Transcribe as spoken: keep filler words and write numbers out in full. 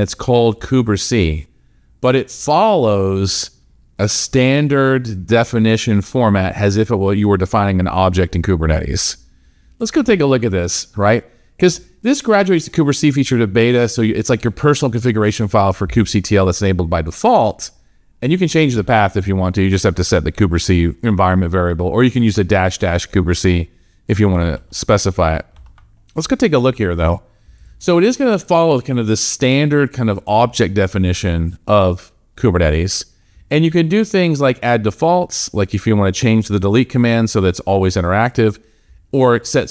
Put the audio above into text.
It's called Cooper C, but it follows a standard definition format as if it were you were defining an object in Kubernetes. Let's go take a look at this, right? Because this graduates the Cooper C feature to beta, so it's like your personal configuration file for kubectl that's enabled by default, and you can change the path if you want to. You just have to set the Cooper C environment variable, or you can use a dash dash Cooper C if you want to specify it. Let's go take a look here, though. So it is going to follow kind of the standard kind of object definition of Kubernetes. And you can do things like add defaults, like if you want to change the delete command so that it's always interactive, or set